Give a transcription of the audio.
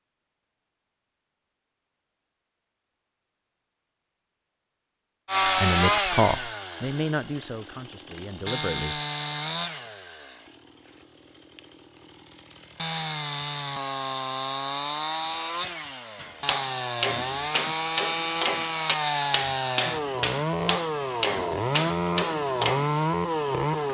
And the next call. They may not do so consciously and deliberately.